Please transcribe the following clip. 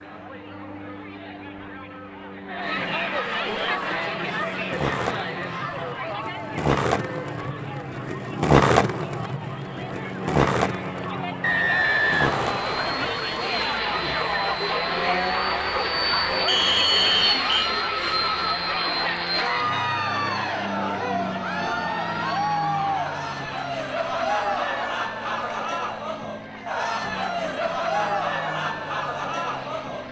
(no speech)